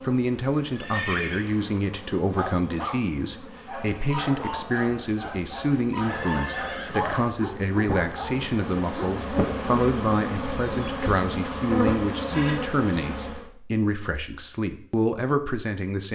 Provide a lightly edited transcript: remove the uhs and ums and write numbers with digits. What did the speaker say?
From the intelligent operator using it to overcome disease, a patient experiences a soothing influence that causes a relaxation of the muscles, followed by a pleasant, drowsy feeling which soon terminates in refreshing sleep. Ever presenting the same